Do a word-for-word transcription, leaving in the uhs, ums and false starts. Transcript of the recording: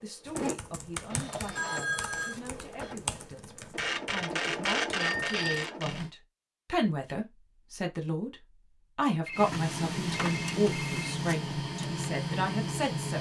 The story of his own platform was known to everyone at Dillsborough, and it was now told to Lord Rond. "Penwether," said the Lord, "I have got myself into an awful scrape to be said that I have said so.